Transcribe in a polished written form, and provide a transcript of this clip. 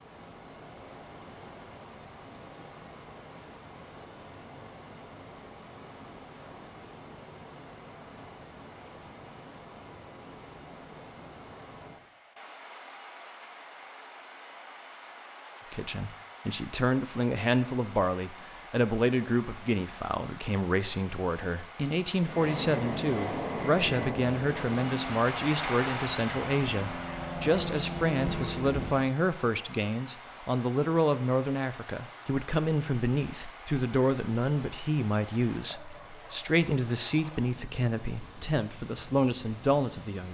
kitchen, and she turned to fling a handful of barley at a belated group of guinea fowl who came racing toward her. In 1847, too, Russia began her tremendous march eastward into Central Asia, just as France was solidifying her first gains on the littoral of northern Africa. He would come in from beneath, through the door that none but he might use, straight into the seat beneath the canopy, tempt for the slowness and dullness of the young